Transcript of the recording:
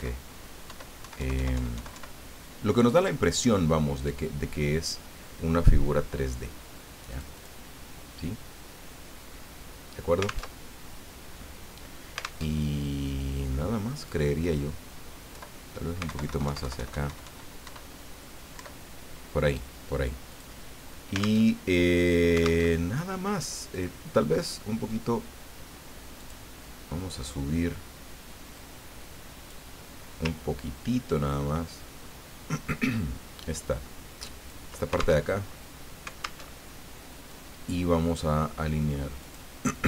Lo que nos da la impresión, vamos, de que es una figura 3D. ¿Ya? ¿Sí? ¿De acuerdo? Y nada más, creería yo. Tal vez un poquito más hacia acá. Por ahí, por ahí. Y nada más. Tal vez un poquito. Vamos a subir un poquitito nada más. Esta parte de acá. Y vamos a alinear